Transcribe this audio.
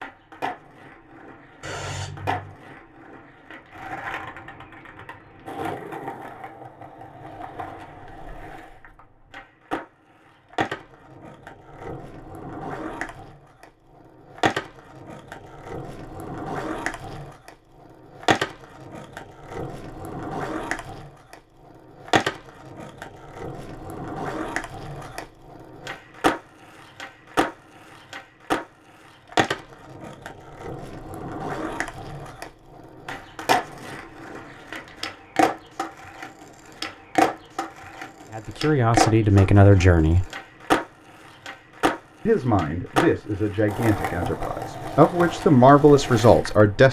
Had the curiosity to make another journey. In his mind, this is a gigantic enterprise, of which the marvelous results are destined